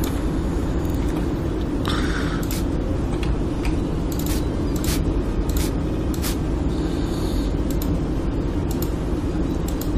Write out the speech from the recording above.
(no speech)